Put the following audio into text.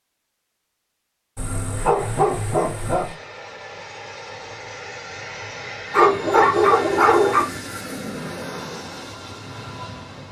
(no speech)